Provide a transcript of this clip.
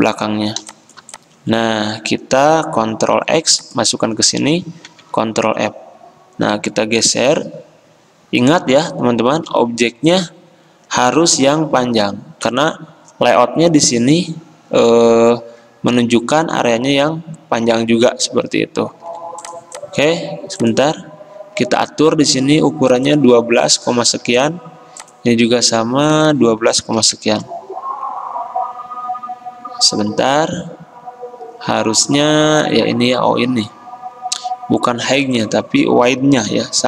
belakangnya. Nah, kita Ctrl X masukkan ke sini, Ctrl F. Nah, kita geser. Ingat ya teman-teman, objeknya harus yang panjang karena layoutnya di sini menunjukkan areanya yang panjang juga seperti itu. Oke, sebentar. Kita atur di sini ukurannya 12, sekian. Ini juga sama 12, sekian. Sebentar. Harusnya ya ini ya, oh ini. Bukan height-nya tapi wide-nya ya.